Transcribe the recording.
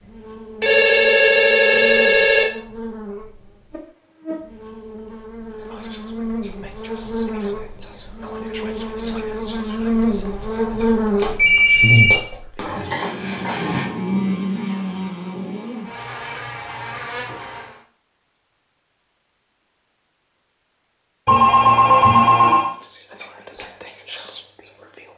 (no speech)